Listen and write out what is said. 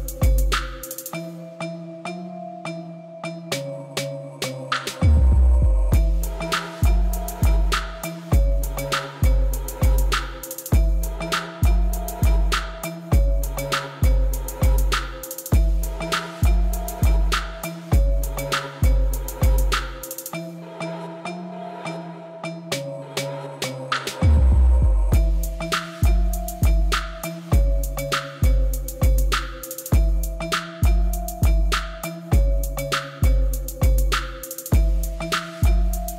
(no speech)